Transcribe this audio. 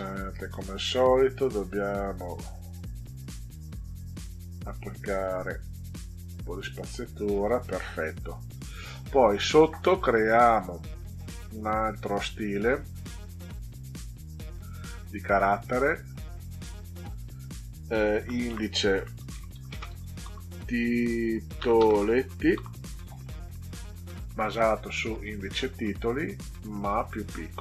come al solito dobbiamo applicare un po' di spaziatura, perfetto. Poi sotto creiamo un altro stile di carattere, indice titoletti basato su indice titoli ma più piccolo.